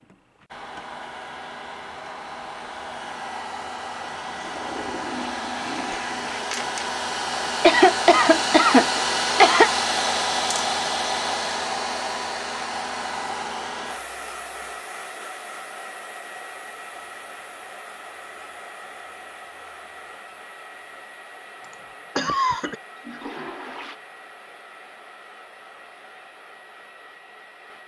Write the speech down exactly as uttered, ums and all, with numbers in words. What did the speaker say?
(no speech)